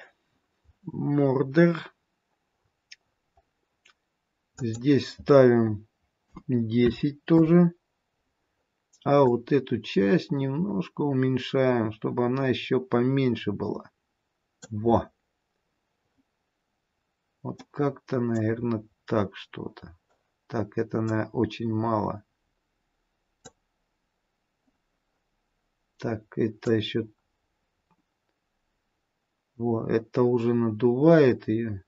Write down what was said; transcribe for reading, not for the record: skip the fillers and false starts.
Мордер. Здесь ставим 10 тоже. А вот эту часть немножко уменьшаем, чтобы она еще поменьше была. Во. Вот как-то, наверное, так что-то. Так, это, наверное, очень мало. Так, это еще... Во, это уже надувает ее.